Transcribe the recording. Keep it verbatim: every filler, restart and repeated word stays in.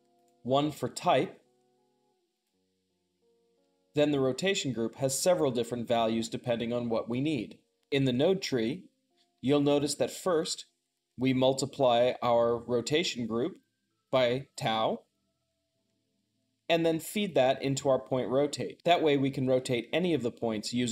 one for type, then the rotation group has several different values depending on what we need. In the node tree, you'll notice that first, we multiply our rotation group by tau, and then feed that into our point rotate. That way we can rotate any of the points using